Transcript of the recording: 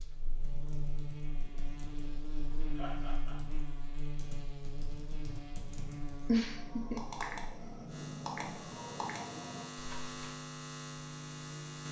(no speech)